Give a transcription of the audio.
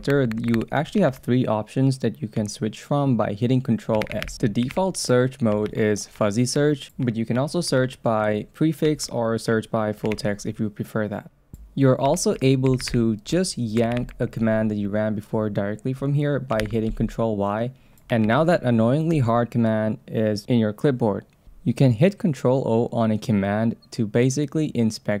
Third, you actually have 3 options that you can switch from by hitting Ctrl S. The default search mode is fuzzy search, but you can also search by prefix or search by full text if you prefer that. You're also able to just yank a command that you ran before directly from here by hitting Ctrl Y. And now that annoyingly hard command is in your clipboard. You can hit Ctrl O on a command to basically inspect